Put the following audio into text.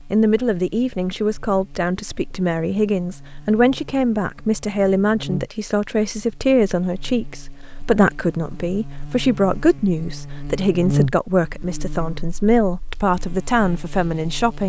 In the middle of the evening she was called down to speak to Mary Higgins, and when she came back Mr. Hale imagined that he saw traces of tears on her cheeks. But that could not be, for she brought good news, that Higgins had got work at Mr. Thornton's mill, part of the town, for feminine shopping.